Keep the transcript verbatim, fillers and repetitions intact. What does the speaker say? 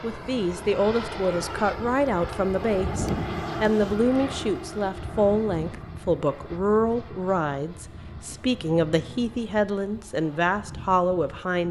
With these, the oldest wood is cut right out from the base, and the blooming shoots left full-length, full-book rural rides, speaking of the heathy headlands and vast hollow of Hind